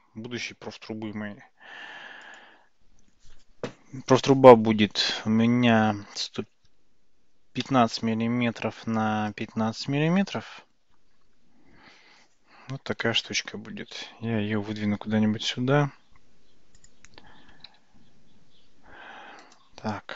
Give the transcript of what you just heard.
будущий профтрубы моей. Профтруба будет у меня 115 миллиметров на 15 миллиметров. Вот такая штучка будет. Я ее выдвину куда-нибудь сюда. Так.